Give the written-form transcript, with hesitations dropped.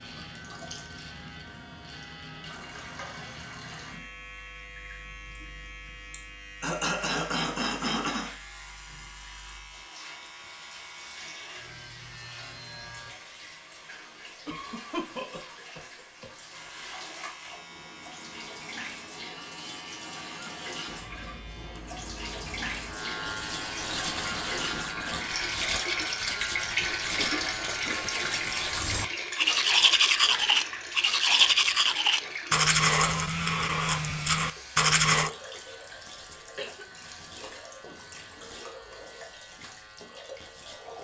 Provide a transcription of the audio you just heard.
(no speech)